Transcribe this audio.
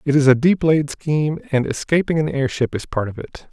It is a deep-laid scheme, and escaping an airship is part of it.